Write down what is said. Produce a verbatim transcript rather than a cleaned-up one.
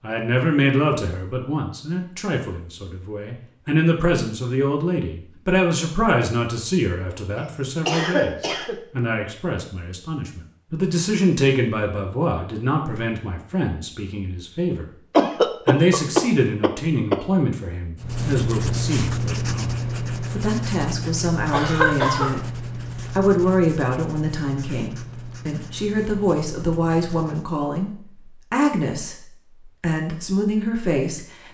I had never made love to her but once, in a trifling sort of way, and in the presence of the old lady; but I was surprised not to see her after that for several days, and I expressed my astonishment. But the decision taken by Bavois did not prevent my friends speaking in his favour, and they succeeded in obtaining employment for him, as will be seen later on. But that task was some hours away as yet. I would worry about it when the time came. And she heard the voice of the wise woman calling, "Agnes!" And, smoothing her face,